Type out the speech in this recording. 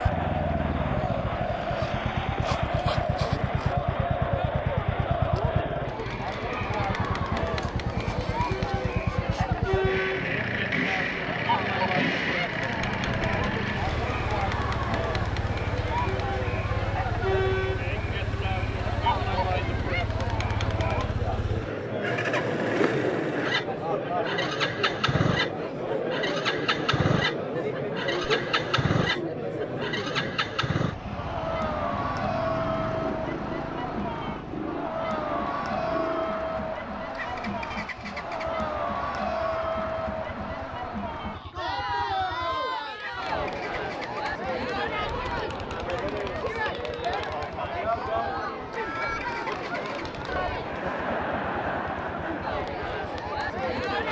(no speech)